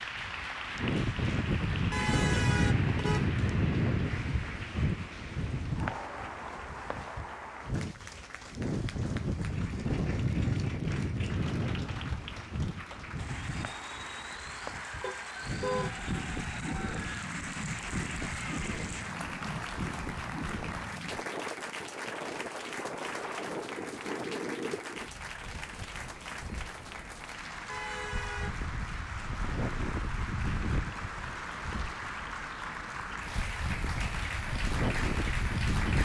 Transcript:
(no speech)